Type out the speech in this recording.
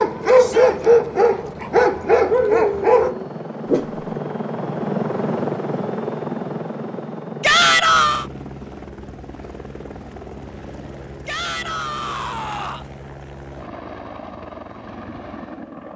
(no speech)